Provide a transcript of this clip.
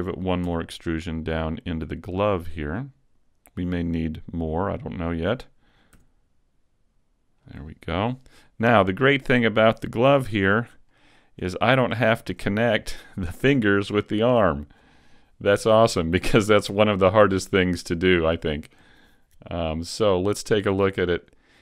Give it one more extrusion down into the glove here. We may need more, I don't know yet. There we go. Now, the great thing about the glove here is I don't have to connect the fingers with the arm. That's awesome, because that's one of the hardest things to do, I think. So let's take a look at it